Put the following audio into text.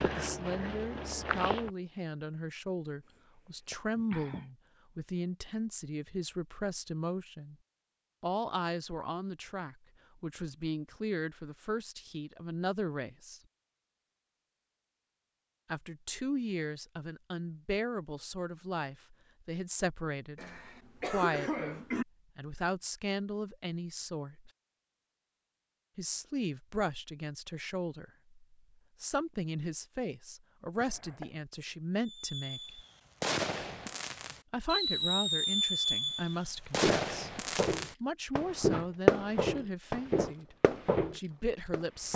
The slender, scholarly hand on her shoulder was trembling with the intensity of his repressed emotion. All eyes were on the track, which was being cleared for the first heat of another race. After 2 years of an unbearable sort of life they had separated, quietly and without scandal of any sort. His sleeve brushed against her shoulder. Something in his face arrested the answer she meant to make. "I find it rather interesting, I must confess. Much more so than I should have fancied." She bit her lips